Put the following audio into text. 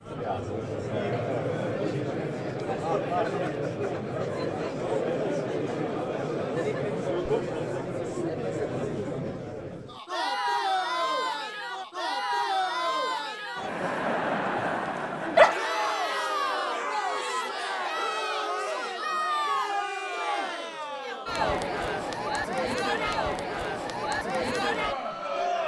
(no speech)